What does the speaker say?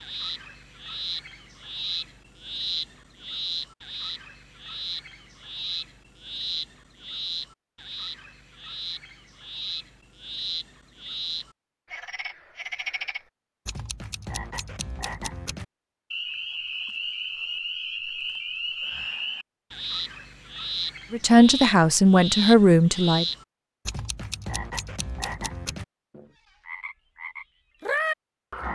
Returned to the house and went to her room to light.